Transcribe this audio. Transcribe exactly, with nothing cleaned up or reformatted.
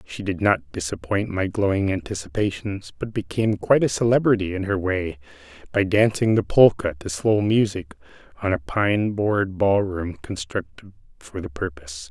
She did not disappoint my glowing anticipations, but became quite a celebrity in her way by dancing the polka to slow music on a pine board ballroom constructed for the purpose.